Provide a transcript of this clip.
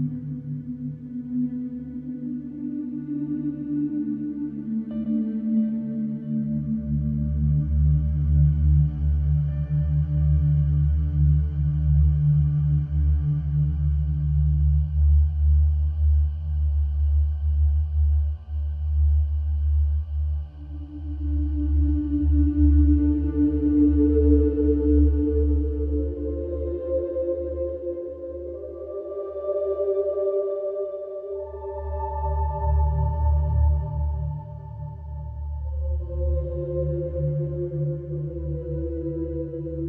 (no speech)